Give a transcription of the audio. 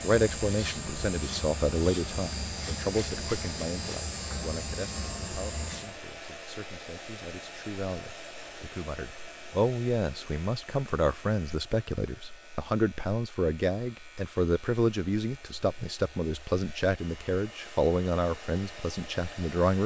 The right explanation presented itself at a later time, when troubles had quickened my intellect, and when I could estimate the powerful influence of circumstances at its true value. Decoud muttered, "Oh, yes, we must comfort our friends the speculators. £100 for a gag, and for the privilege of using it to stop my stepmother's pleasant chat in the carriage, following on our friend's pleasant chat in the drawing room.